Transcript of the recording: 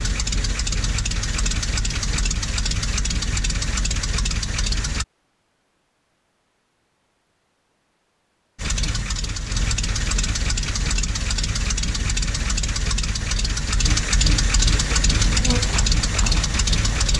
(no speech)